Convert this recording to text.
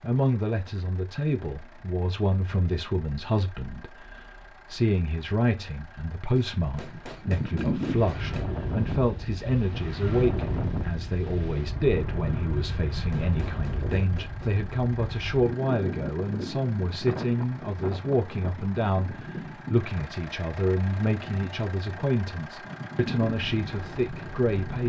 Among the letters on the table was one from this woman's husband. Seeing his writing and the postmark, Nekhludoff flushed and felt his energies awakening, as they always did when he was facing any kind of danger. They had come but a short while ago, and some were sitting, others walking up and down, looking at each other and making each other's acquaintance, written on a sheet of thick grey paper.